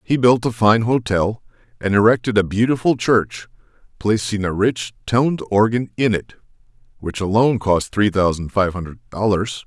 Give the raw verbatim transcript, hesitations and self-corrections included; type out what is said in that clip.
He built a fine hotel and erected a beautiful church, placing a rich, toned organ in it, which alone cost three thousand five hundred dollars.